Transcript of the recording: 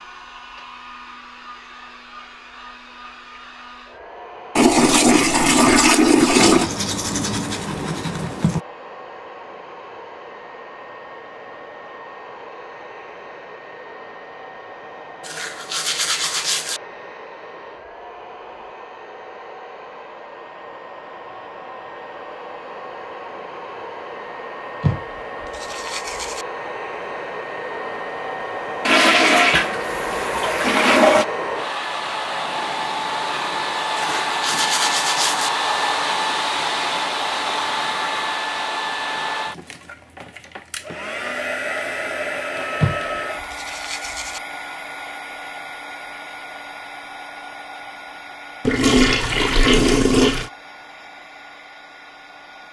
(no speech)